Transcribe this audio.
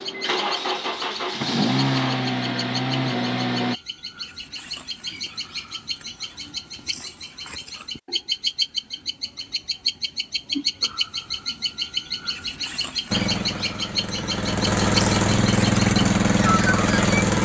(no speech)